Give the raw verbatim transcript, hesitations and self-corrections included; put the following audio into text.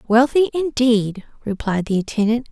"Wealthy indeed," replied the attendant.